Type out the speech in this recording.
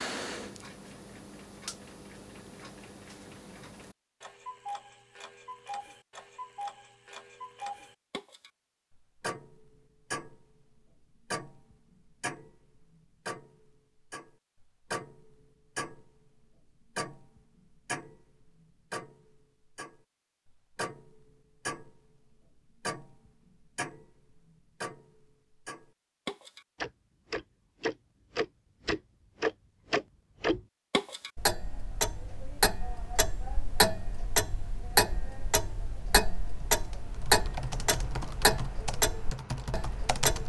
(no speech)